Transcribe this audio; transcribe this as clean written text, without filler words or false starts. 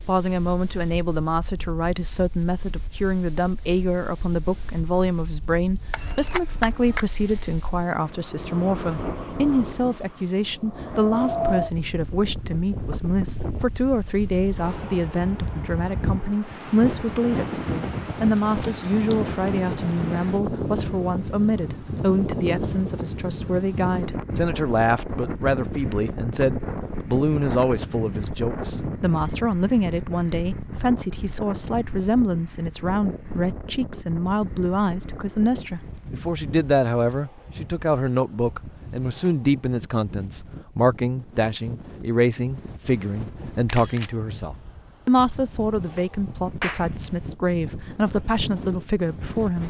pausing a moment to enable the master to write his certain method of curing the dumb ager upon the book and volume of his brain, Mr. McSnagley proceeded to inquire after Sister Morpho. In his self-accusation, the last person he should have wished to meet was Mliss. For 2 or 3 days after the advent of the dramatic company, Mliss was late at school, and the master's usual Friday afternoon ramble was for once omitted, owing to the absence of his trustworthy guide. Senator laughed, but rather feebly, and said, "Balloon is always full of his jokes." The master, on looking at it one day, fancied he saw a slight resemblance in its round red cheeks and mild blue eyes to Clytemnestra. Before she did that, however, she took out her notebook and was soon deep in its contents, marking, dashing, erasing, figuring, and talking to herself. The master thought of the vacant plot beside Smith's grave, and of the passionate little figure before him.